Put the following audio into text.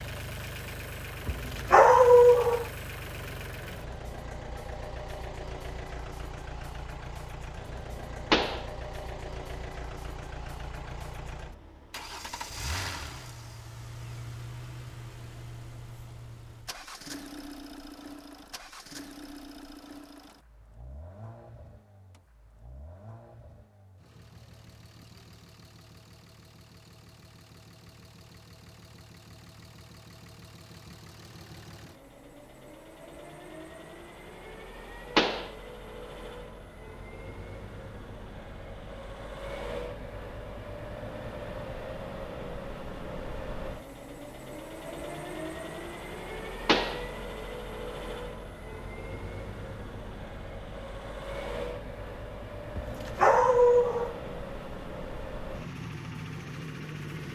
(no speech)